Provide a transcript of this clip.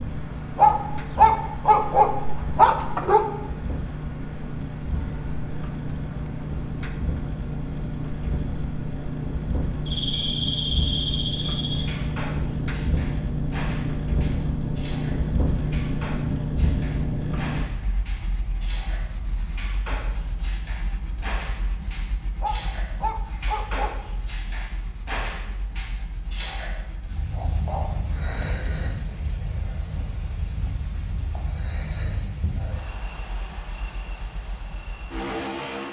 (no speech)